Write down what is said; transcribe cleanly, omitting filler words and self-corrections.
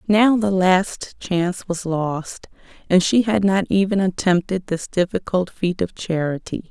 Now the last chance was lost, and she had not even attempted this difficult feat of charity.